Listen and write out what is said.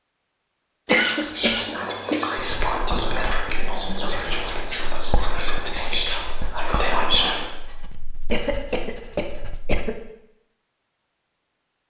This part of the network is also designed with some optimization of the image.